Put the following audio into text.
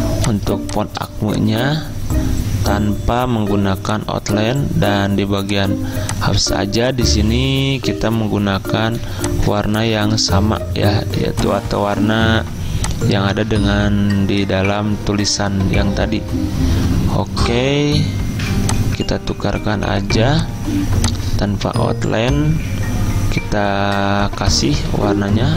untuk font Acme-nya tanpa menggunakan outline, dan di bagian hapus saja di sini kita menggunakan warna yang sama ya, yaitu atau warna yang ada dengan di dalam tulisan yang tadi. Oke, kita tukarkan aja tanpa outline, kita kasih warnanya